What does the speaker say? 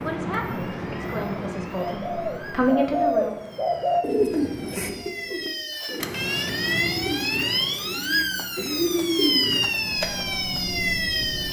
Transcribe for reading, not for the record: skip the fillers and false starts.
What is happening? Exclaimed Mrs. Bolton, coming into the room.